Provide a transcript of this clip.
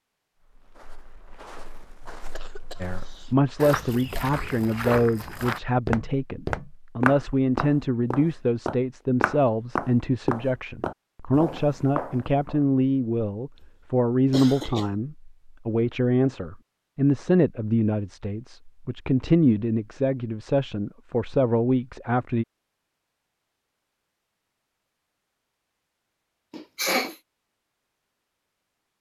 much less the recapturing of those which have been taken, unless we intend to reduce those states themselves into subjection. Colonel Chestnut and Captain Lee will, for a reasonable time, await your answer. In the Senate of the United States, which continued in executive session for several weeks after the